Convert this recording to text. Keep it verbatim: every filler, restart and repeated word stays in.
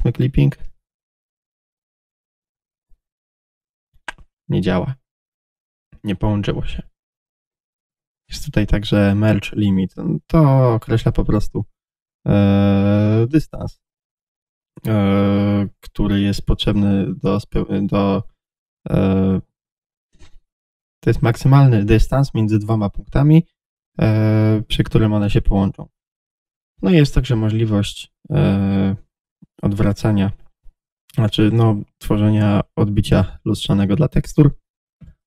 clipping. Nie działa. Nie połączyło się. Jest tutaj także merge limit. To określa po prostu e, dystans, e, który jest potrzebny do, do e, to jest maksymalny dystans między dwoma punktami, e, przy którym one się połączą. No i jest także możliwość e, odwracania, znaczy no, tworzenia odbicia lustrzanego dla tekstur.